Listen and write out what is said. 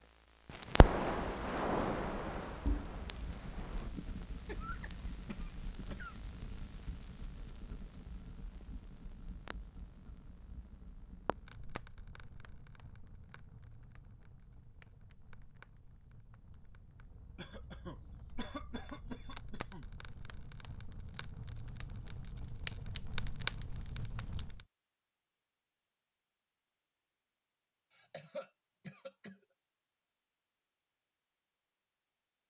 (no speech)